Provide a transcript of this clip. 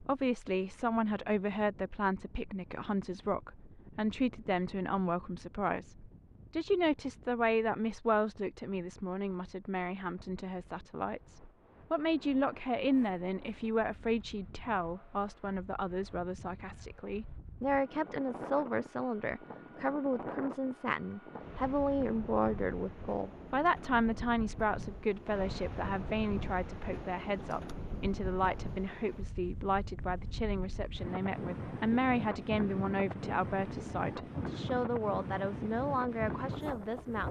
Obviously, someone had overheard their plan to picnic at Hunter's Rock and treated them to an unwelcome surprise. "Did you notice the way that Miss Wells looked at me this morning?" muttered Mary Hampton to her satellites. "What made you lock her in there then, if you were afraid she'd tell?" asked one of the others rather sarcastically. "They are kept in a silver cylinder, covered with crimson satin, heavily embroidered with gold." By that time the tiny sprouts of good fellowship that had vainly tried to poke their heads up into the light had been hopelessly blighted by the chilling reception they met with, and Mary had again been won over to Alberta's side. To show the world that it was no longer a question of this mountain